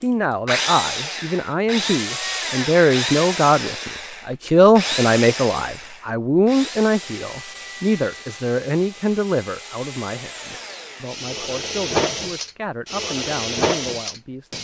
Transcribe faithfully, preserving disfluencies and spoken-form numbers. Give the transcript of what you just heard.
See now that I, even I am He, and there is no God with me. I kill, and I make alive. I wound, and I heal. Neither is there any can deliver out of my hand. About my poor children, who are scattered up and down among the wild beasts,